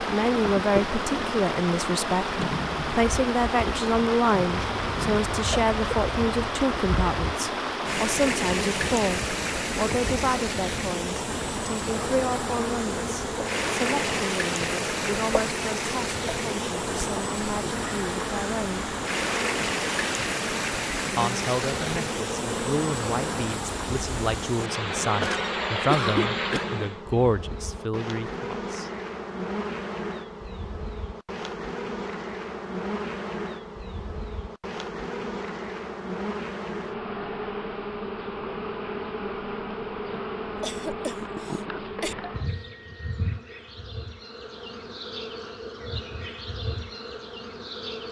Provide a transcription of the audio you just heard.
Many were very particular in this respect, placing their ventures on the line so as to share the fortunes of 2 compartments, or sometimes of 4, or they divided their coins, taking 3 or 4 numbers, selecting the numbers with almost grotesque attention to some imagined view of their own. Hans held up a necklace of blue and white beads that glistened like jewels on the side. In front of them hung a gorgeous filigree cross.